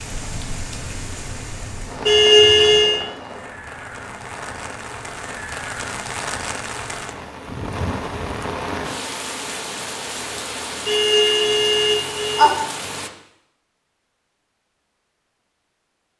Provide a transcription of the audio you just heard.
(no speech)